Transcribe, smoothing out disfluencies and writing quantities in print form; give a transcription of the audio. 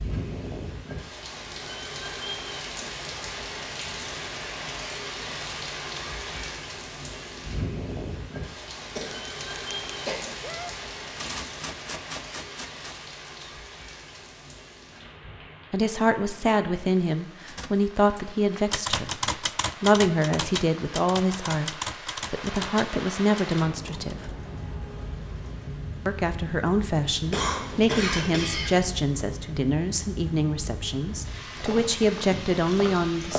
And his heart was sad within him when he thought that he had vexed her, loving her as he did with all his heart, but with a heart that was never demonstrative. Work after her own fashion, making to him suggestions as to dinners and evening receptions, to which he objected only on the